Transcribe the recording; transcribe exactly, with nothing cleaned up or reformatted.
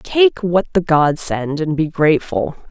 Take what the gods send and be grateful.